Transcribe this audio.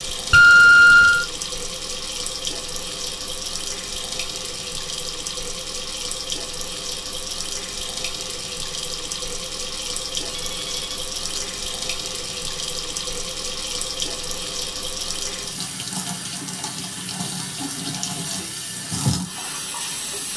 (no speech)